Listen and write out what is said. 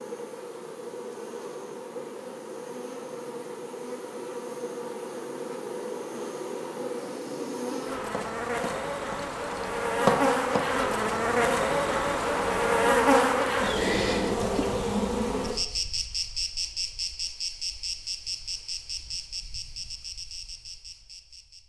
(no speech)